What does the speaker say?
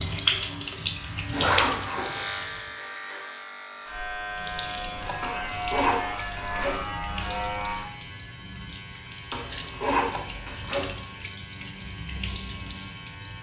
(no speech)